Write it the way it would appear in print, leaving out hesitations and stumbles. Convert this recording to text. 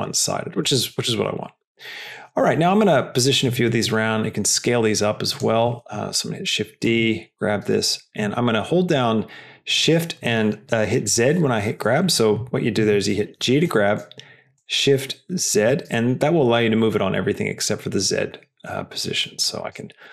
one-sided, which is what I want. All right, now I'm going to position a few of these around. You can scale these up as well. So I'm going to hit Shift-D, grab this, and I'm going to hold down Shift and hit Z when I hit grab. So what you do there is you hit G to grab, Shift-Z, and that will allow you to move it on everything except for the Z position. So I can